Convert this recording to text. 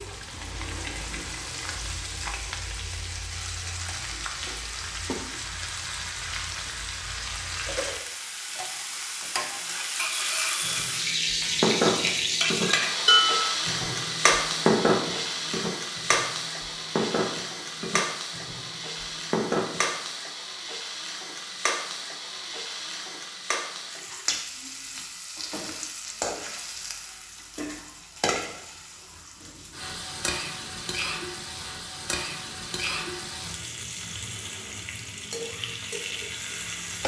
(no speech)